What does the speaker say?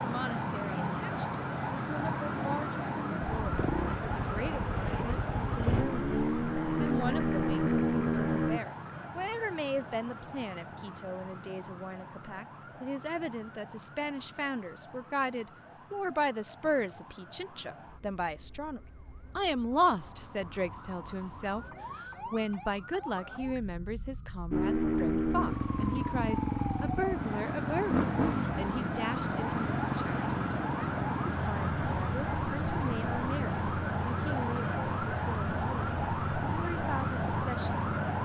The monastery attached to it is one of the largest in the world, but the greater part of it is in ruins, and one of the wings is used as a barrack. Whatever may have been the plan of Quito in the days of Huayna Capac, it is evident that the Spanish founders were guided more by the spurs of Pichincha than by astronomy. "I am lost," said Drakestail to himself, when by good luck he remembers his comrade the friend Fox, and he cries, "A burglar, a burglar!" and he dashed into Mrs. Chatterton's room. This time, however, the Prince remained on an errand, and King Leopold, who was growing old, was worried about the succession to the throne.